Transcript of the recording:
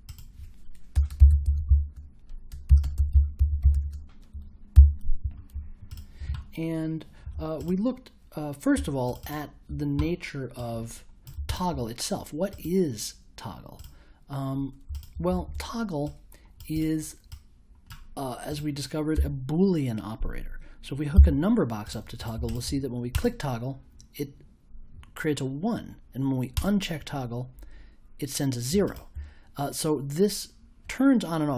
And we looked, first of all, at the nature of Toggl itself. What is Toggl? Well, Toggl is, as we discovered, a Boolean operator. So if we hook a number box up to Toggl, we'll see that when we click Toggl, it creates a 1. And when we uncheck Toggl, it sends a 0. So this turns on and off